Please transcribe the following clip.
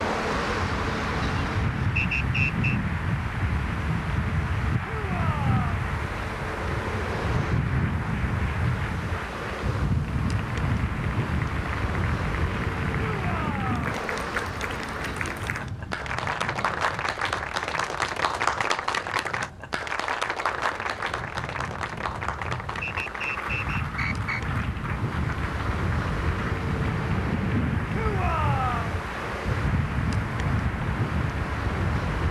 (no speech)